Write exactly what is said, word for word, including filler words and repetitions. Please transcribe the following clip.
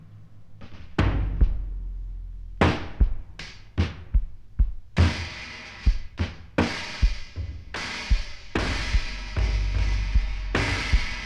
(no speech)